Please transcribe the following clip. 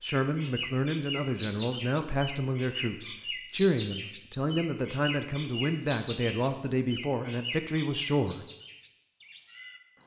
Sherman, McClernand, and other generals now passed among their troops, cheering them, telling them that the time had come to win back what they had lost the day before and that victory was sure.